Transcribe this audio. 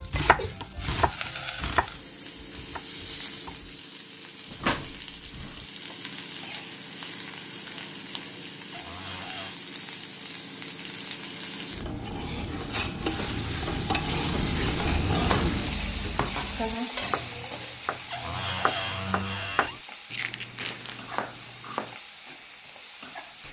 (no speech)